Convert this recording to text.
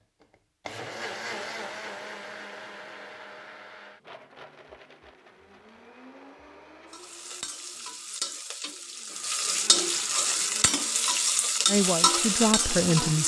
I want to drop her into